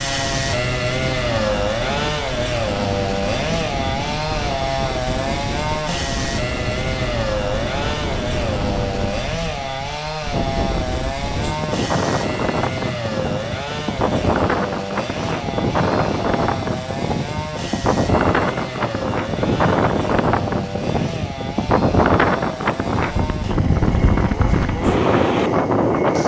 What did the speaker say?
(no speech)